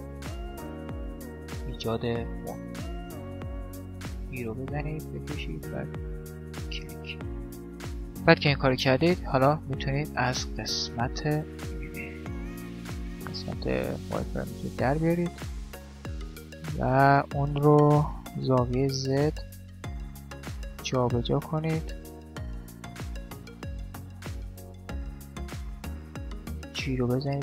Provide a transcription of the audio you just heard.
ایجاد فون ای رو بزنید بکشید و کلیک. بعد که این کار کردید حالا میتونید از قسمت وایپر میتونید در بیارید و اون رو زاویه Z جابجا کنید. G رو بزنید